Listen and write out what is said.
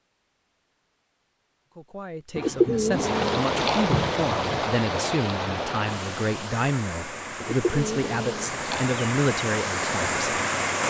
Kokwai takes of necessity a much humbler form than it assumed in the time of the great daimyo, of the princely abbots, and of the military aristocracy.